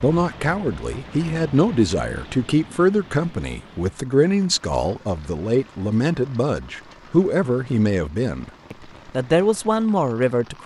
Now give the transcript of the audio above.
Though not cowardly, he had no desire to keep further company with the grinning skull of the late lamented Budge, whoever he may have been. That there was one more river to